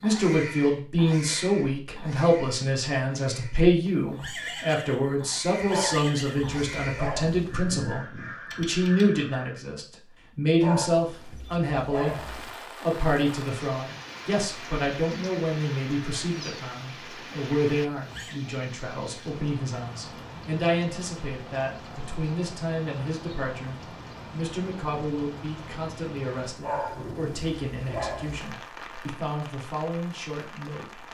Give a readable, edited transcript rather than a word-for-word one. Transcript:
Mr. Wickfield, being so weak and helpless in his hands as to pay you, afterwards, several sums of interest on a pretended principal, which he knew did not exist, made himself, unhappily, a party to the fraud. Yes, but I don't know when they may be proceeded upon, or where they are, rejoined Traddles, opening his eyes. And I anticipate that, between this time and his departure, Mr. Micawber will be constantly arrested, or taken in execution. He found the following short note